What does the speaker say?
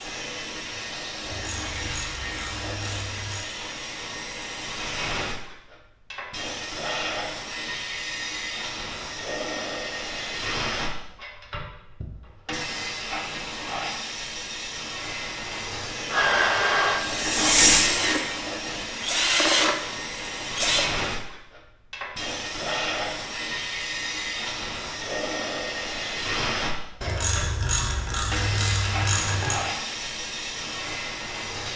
(no speech)